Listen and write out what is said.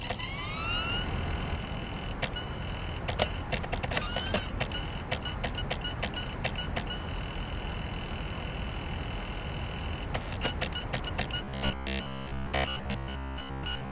(no speech)